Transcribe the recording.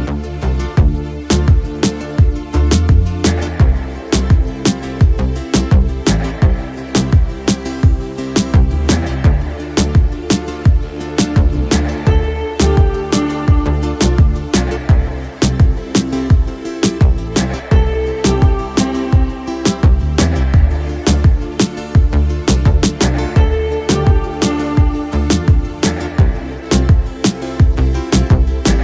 (no speech)